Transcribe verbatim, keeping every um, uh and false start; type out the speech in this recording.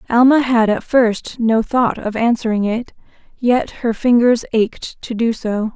Alma had at first no thought of answering it, yet her fingers ached to do so.